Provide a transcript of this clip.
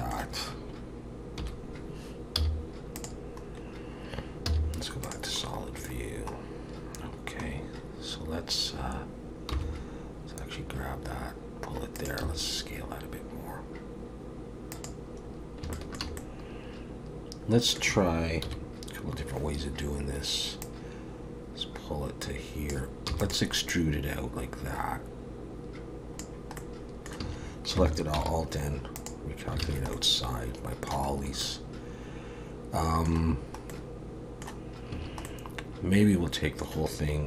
Let's go back to solid view. Okay, so let's actually grab that, pull it there. Let's scale that a bit more. Let's try a couple different ways of doing this. Let's pull it to here. Let's extrude it out like that. Select it all, Alt N, recalculate outside my polys. Maybe we'll take the whole thing